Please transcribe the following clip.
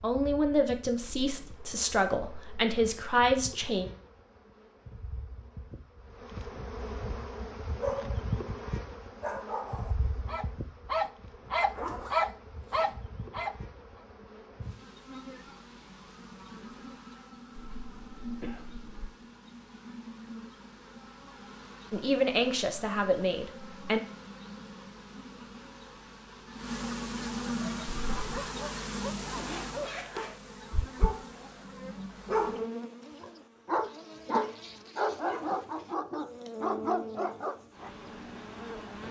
Only when the victim ceased to struggle and his cries changed. Even anxious to have it made. And